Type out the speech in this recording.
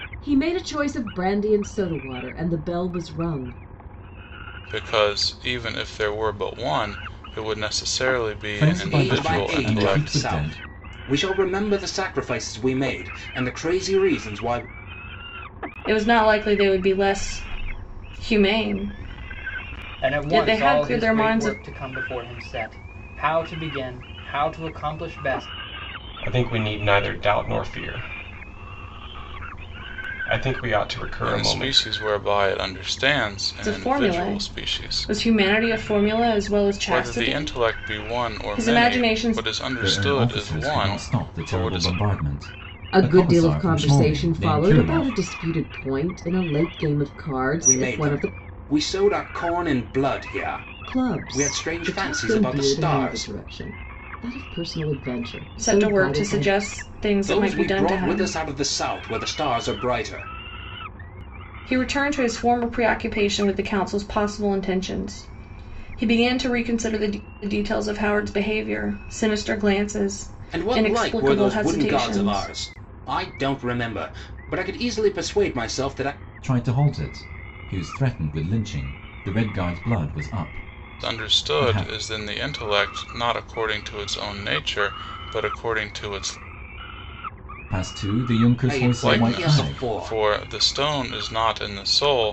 He made a choice of brandy and soda water, and the bell was rung. Because even if there were but one, it would necessarily be an individual intellect. South. We shall remember the sacrifices we made, and the crazy reasons why... It was not likely they would be less humane. And at once they had cleared their minds of to come before him set. How to begin, how to accomplish best. I think we need neither doubt nor fear. I think we ought to recur a moment. Species whereby it understands an individual species. Was humanity a formula as well as chastity? Whether the intellect be one or many, what is understood is one, or what is bombardment. A good deal of conversation followed about a disputed point in a late game of cards. We sowed our corn in blood here. Clubs. We had strange fancies about the stars. That of personal adventure. Set to work to suggest things that might be done to him. With us out of the south, where the stars are brighter. He returned to his former preoccupation with the council's possible intentions. He began to reconsider the details of Howard's behavior, sinister glances, and what like were those wooden gods of ours? I don't remember, but I could easily persuade myself that I tried to halt it. He was threatened with lynching. The Red Guard's blood was up. Understood is in the intellect, not according to its own nature, but according to its likeness. For the stone is not in the soul,